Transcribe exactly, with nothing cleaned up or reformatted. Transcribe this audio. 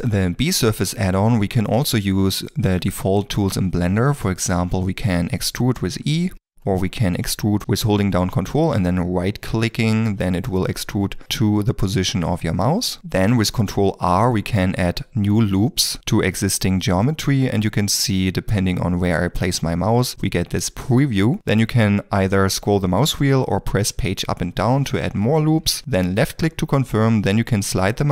the B-Surface add-on, we can also use the default tools in Blender. For example, we can extrude with E, or we can extrude with holding down Control and then right-clicking, then it will extrude to the position of your mouse. Then with Control R we can add new loops to existing geometry, and you can see, depending on where I place my mouse, we get this preview. Then you can either scroll the mouse wheel or press page up and down to add more loops, then left-click to confirm, then you can slide them